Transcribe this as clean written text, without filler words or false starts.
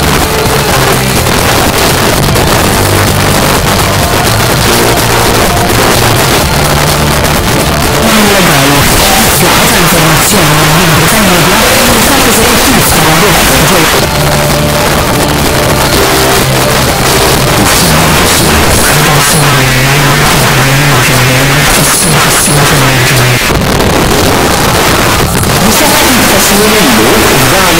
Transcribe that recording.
(no speech)